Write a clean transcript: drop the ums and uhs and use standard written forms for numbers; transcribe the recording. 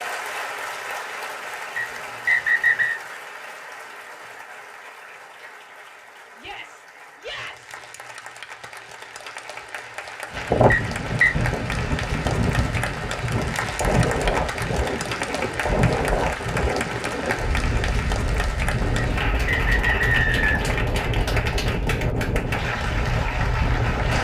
(no speech)